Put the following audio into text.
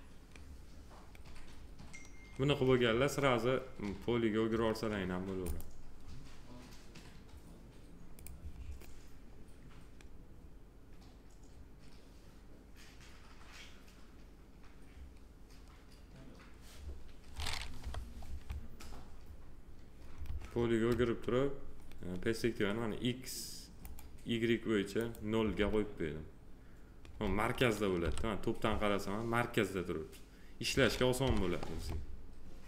Bunaqa bo'lganlar sразу poliga o'girib olsalaring ham bo'laveradi. Poliga o'girib turib, perspektivani mana x, y bo'yicha 0 ga qo'yib qo'ydim. Markazda bo'ladi. Mana to'pdan qarasam ham markazda turibdi. Ishlashga oson bo'ladi bizga.